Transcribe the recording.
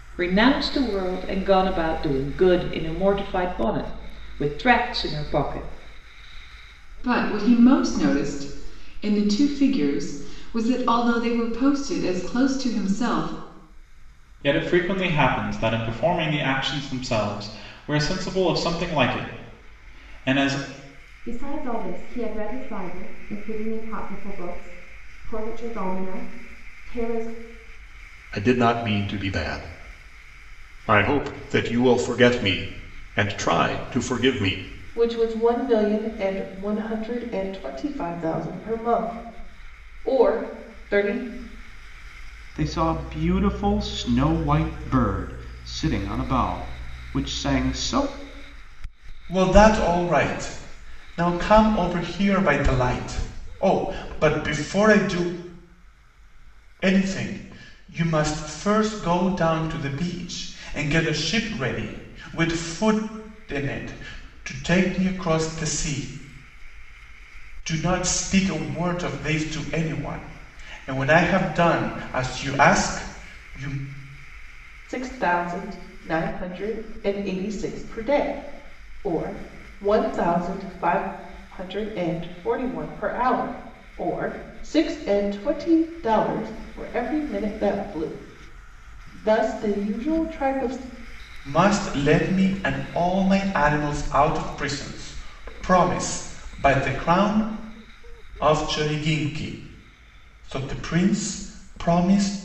renounced the world and gone about doing good in a mortified bonnet, with tracts in her pocket. But what he most noticed in the two figures was that although they were posted as close to himself, yet it frequently happens that in performing the actions themselves we are sensible of something like it, and as besides all this, he had read his Bible, including the apocryphal books, Portraiture Domino, Taylor's. I did not mean to be bad. I hope that you will forget me and try to forgive me. Which was 1,125,000 per month, or 30. They saw a beautiful snow-white bird sitting on a bough, which sang so. Well, that's all right. Now come over here by the light. Oh, but before I do anything, you must first go down to the beach and get a ship ready with food in it to take me across the sea. Do not speak a word of this to anyone. And when I have done as you ask, you 6,986 per day, or 1,541 per hour, or $6.20 for every minute that flew. Thus the usual tribe of must let me and all my animals out of prisons, promise by the crown of Cheriginki. So the prince promised